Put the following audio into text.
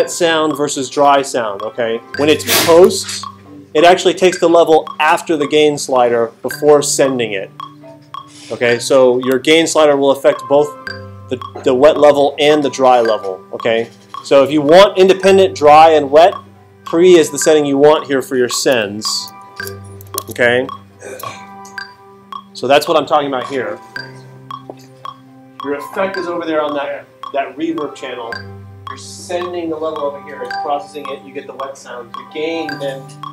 sound versus dry sound, okay? When it's post, it actually takes the level after the gain slider before sending it. Okay, so your gain slider will affect both the wet level and the dry level, okay? So if you want independent dry and wet, pre is the setting you want here for your sends, okay? So that's what I'm talking about here. Your effect is over there on that reverb channel. You're sending the level over here, it's processing it, you get the wet sound. The gain then